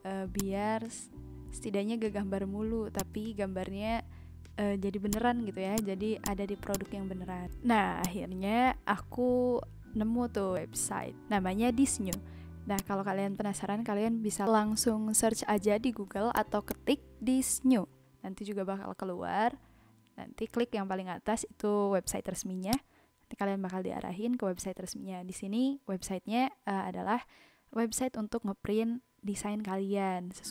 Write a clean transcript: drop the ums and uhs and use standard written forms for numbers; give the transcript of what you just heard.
biar setidaknya gak gambar mulu, tapi gambarnya jadi beneran gitu ya, jadi ada di produk yang beneran. Nah akhirnya aku nemu tuh website namanya Disney. Nah kalau kalian penasaran, kalian bisa langsung search aja di Google atau ketik Disney, nanti juga bakal keluar. Nanti klik yang paling atas itu website resminya, nanti kalian bakal diarahin ke website resminya. Di sini websitenya adalah website untuk ngeprint desain kalian